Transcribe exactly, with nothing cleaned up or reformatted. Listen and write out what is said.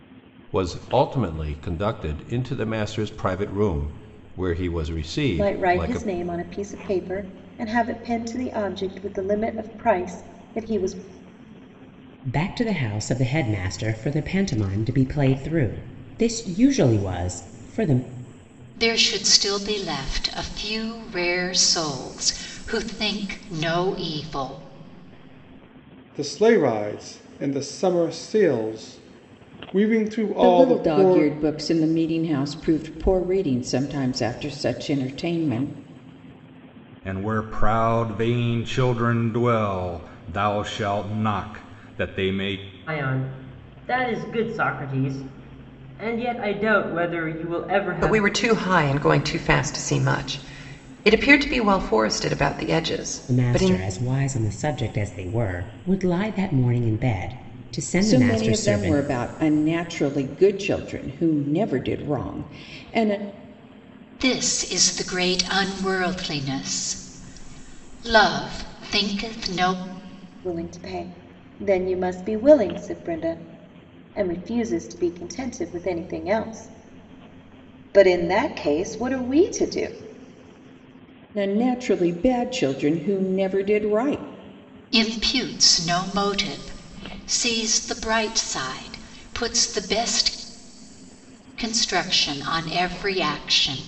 was ultimately conducted into the master's private room, where he was received. Might write like his a... name on a piece of paper and have it pinned to the object with the limit of price that he was. Back to the house of the headmaster for the pantomime to be played through. This usually was for the. There should still be left a few rare souls who think no evil. The sleigh rides and the summer sails, weaving through all the little dog-eared poor... books in the meeting house proved poor reading sometimes after such entertainment. And where proud, vain children dwell, thou shalt knock, that they may... Ion, that is good, Socrates. And yet I doubt whether you will ever have... But we were too high and going too fast to see much. It appeared to be well forested about the edges. The master, in... as wise on the subject as they were, would lie that morning in bed to send so the master's servant... So many of them were about unnaturally good children who never did wrong. And... A... This is the great unworldliness. Love thinketh no... Willing to pay. Then you must be willing, said Brenda, and refuses to be contented with anything else. But in that case, what are we to do? Unnaturally bad children who never did right. Imputes no motive, sees the bright side, puts the best construction on every action.